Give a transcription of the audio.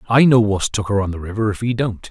I know what's took her on the river if he don't.